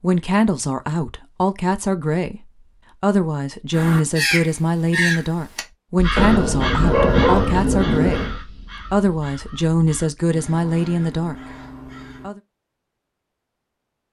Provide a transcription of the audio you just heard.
When candles are out, all cats are grey. Otherwise, Joan is as good as my lady in the dark. When candles are out, all cats are grey. Otherwise, Joan is as good as my lady in the dark.